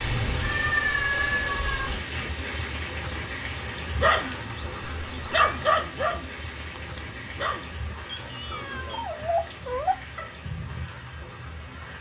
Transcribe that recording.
(no speech)